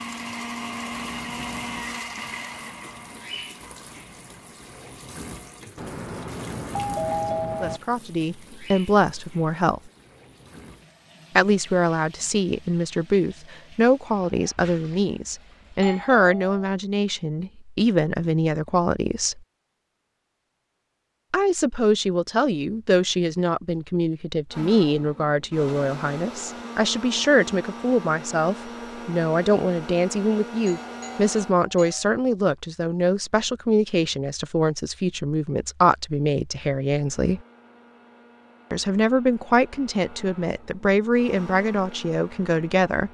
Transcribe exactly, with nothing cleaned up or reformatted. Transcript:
Less crotchety, and blessed with more health. At least we are allowed to see in Mister Booth no qualities other than these, and in her no imagination even of any other qualities. I suppose she will tell you, though she has not been communicative to me in regard to your Royal Highness. I should be sure to make a fool of myself. No, I don't want to dance even with you. Missus Mountjoy certainly looked as though no special communication as to Florence's future movements ought to be made to Harry Annesley. Have never been quite content to admit that bravery and braggadocio can go together,